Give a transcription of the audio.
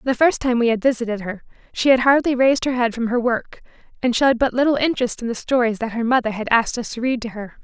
The first time we had visited her, she had hardly raised her head from her work, and showed but little interest in the stories that her mother had asked us to read to her.